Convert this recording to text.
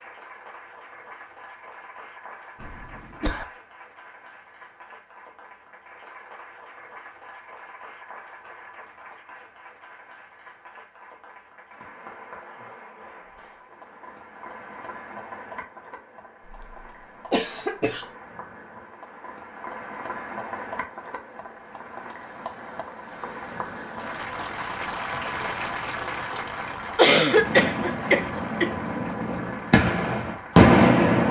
(no speech)